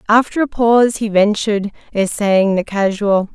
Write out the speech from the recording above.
After a pause, he ventured, essaying the casual,